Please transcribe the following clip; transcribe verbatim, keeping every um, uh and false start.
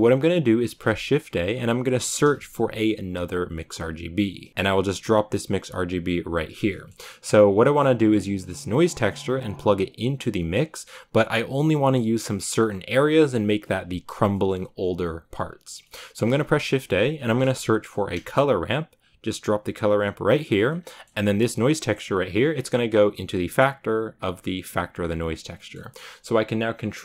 What I'm going to do is press Shift A and I'm going to search for a, another mix R G B. And I will just drop this mix R G B right here. So what I want to do is use this noise texture and plug it into the mix, but I only want to use some certain areas and make that the crumbling older parts. So I'm going to press Shift A and I'm going to search for a color ramp. Just drop the color ramp right here, and then this noise texture right here, it's going to go into the factor of the factor of the noise texture. So I can now control